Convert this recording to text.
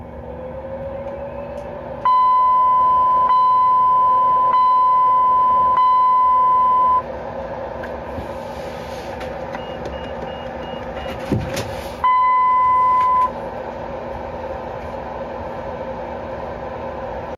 (no speech)